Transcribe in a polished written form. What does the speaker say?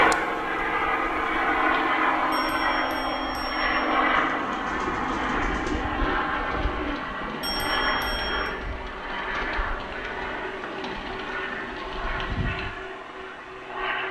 (no speech)